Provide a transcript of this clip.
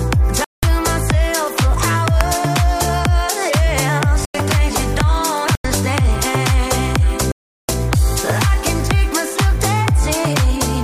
(no speech)